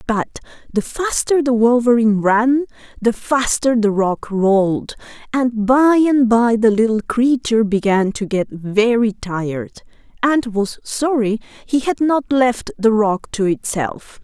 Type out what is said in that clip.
But the faster the wolverine ran, the faster the rock rolled, and by the little creature began to get very tired, and was sorry he had not left the rock to itself.